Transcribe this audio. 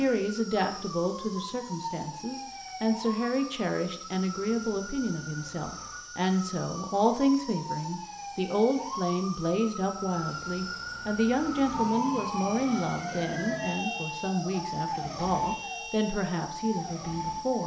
Harry is adaptable to the circumstances, and Sir Harry cherished an agreeable opinion of himself; and so, all things favouring, the old flame blazed up wildly, and the young gentleman was more in love then, and for some weeks after the ball, than perhaps he had ever been before.